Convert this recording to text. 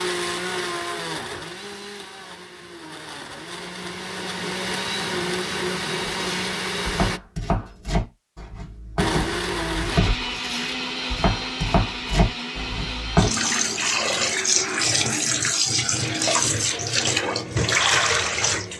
(no speech)